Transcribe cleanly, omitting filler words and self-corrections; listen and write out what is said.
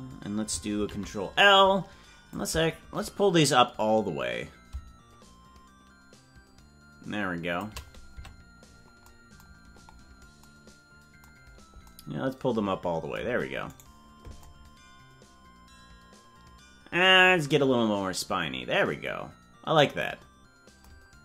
And let's do a Control L. And let's pull these up all the way. There we go. Yeah, let's pull them up all the way. There we go. And let's get a little more spiny. There we go. I like that.